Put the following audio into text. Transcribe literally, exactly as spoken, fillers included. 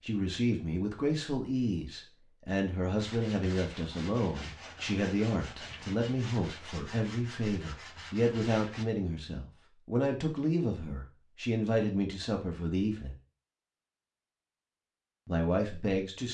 She received me with graceful ease, and her husband having left us alone, she had the art to let me hope for every favour, yet without committing herself. When I took leave of her, she invited me to supper for the evening. My wife begs to